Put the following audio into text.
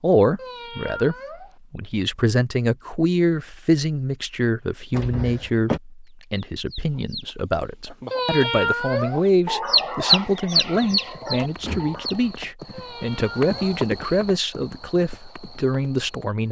Or, rather, when he is presenting a queer, fizzing mixture of human nature and his opinions about it. Battered by the foaming waves, the simpleton at length managed to reach the beach, and took refuge in a crevice of the cliff during the stormy night.